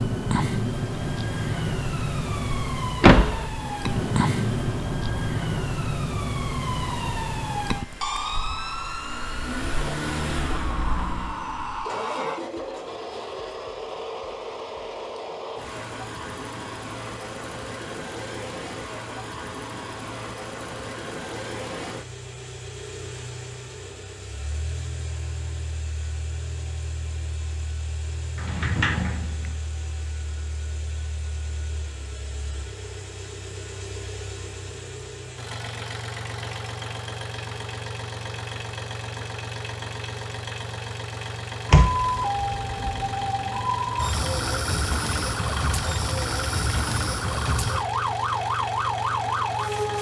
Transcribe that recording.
(no speech)